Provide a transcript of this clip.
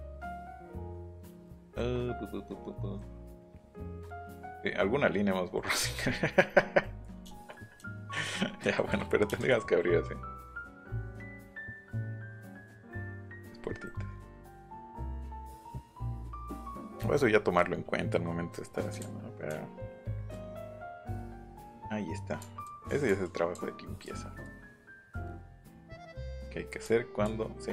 Alguna línea más borrosa. Ya, bueno, pero tendrías que abrir así. Es puertita. O eso ya tomarlo en cuenta al momento de estar haciendo, ¿no? Pero... ahí está. Ese es el trabajo de limpieza que hay que hacer cuando se